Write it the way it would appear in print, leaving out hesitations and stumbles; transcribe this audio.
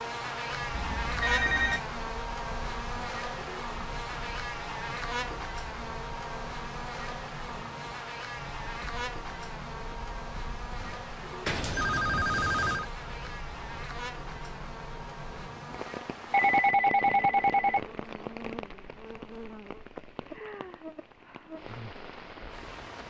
(no speech)